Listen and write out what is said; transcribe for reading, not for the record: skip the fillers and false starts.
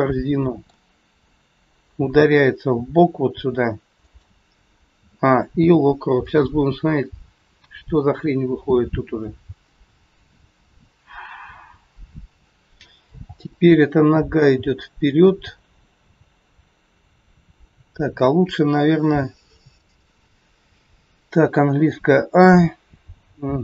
корзину. Ударяется в бок вот сюда. И около. Сейчас будем смотреть, что за хрень выходит тут уже. Теперь эта нога идет вперед. Так, а лучше, наверное... Так, английская А.